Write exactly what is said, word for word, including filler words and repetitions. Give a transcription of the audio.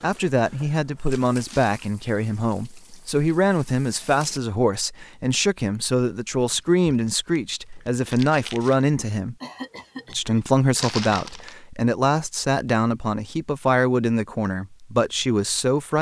After that, he had to put him on his back and carry him home. So he ran with him as fast as a horse, and shook him so that the troll screamed and screeched as if a knife were run into him, and flung herself about, and at last sat down upon a heap of firewood in the corner. But she was so frightened